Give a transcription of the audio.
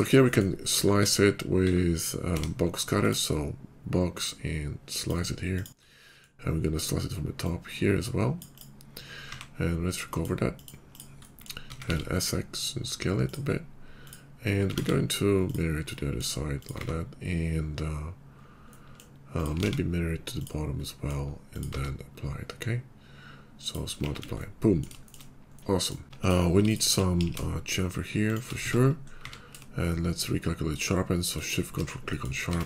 Here we can slice it with box cutters, so box and slice it here. And we're going to slice it from the top here as well. And let's recover that. And SX and scale it a bit. And we're going to mirror it to the other side like that. And maybe mirror it to the bottom as well. And then apply it, okay? So let's multiply. Boom. Awesome. We need some chamfer here for sure. And let's recalculate sharpen. So shift control click on sharpen.